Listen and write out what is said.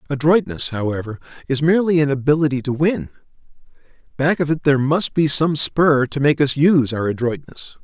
Adroitness, however, is merely an ability to win. Back of it, there must be some spur to make us use our adroitness.